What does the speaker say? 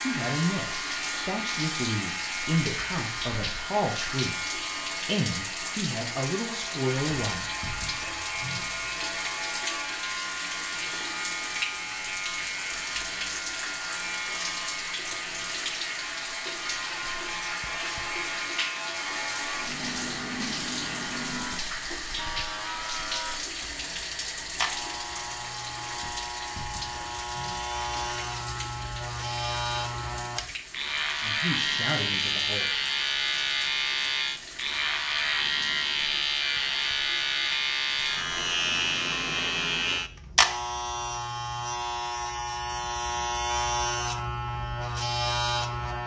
that a myth sat with leaves in the top of a tall tree, and he had a little squirrel wife. He's shouting into the hole.